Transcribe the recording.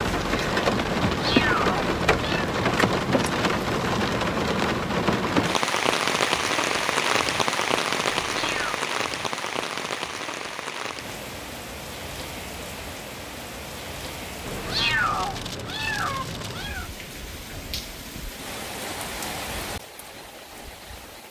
(no speech)